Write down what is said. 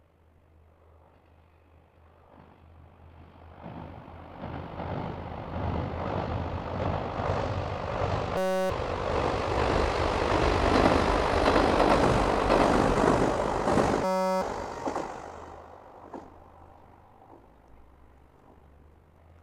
(no speech)